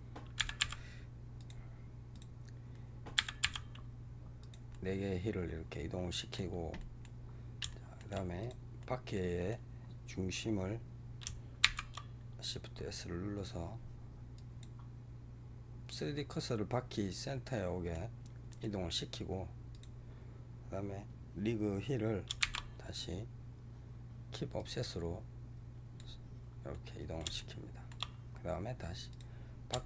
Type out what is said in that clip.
4개의 힐을 이렇게 이동을 시키고, 그 다음에 바퀴의 중심을 Shift S를 눌러서 3D 커서를 바퀴 센터에 오게 이동을 시키고, 그 다음에 리그 힐을 다시 Keep Offset으로 이렇게 이동을 시킵니다. 그 다음에 다시